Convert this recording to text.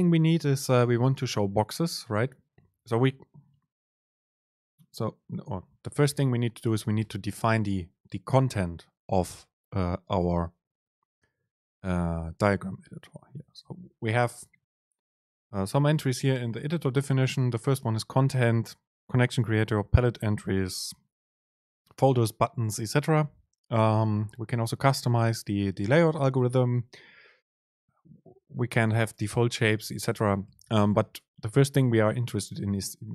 we need is we want to show boxes, right? The first thing we need to do is we need to define the content of our diagram editor here. So we have some entries here in the editor definition. The first one is content, connection creator, palette entries, folders, buttons, etc. We can also customize the layout algorithm. We can have default shapes, etc. But the first thing we are interested in is